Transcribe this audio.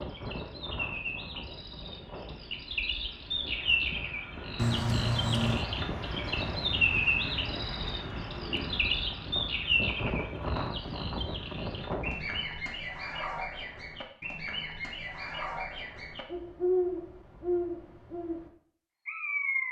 (no speech)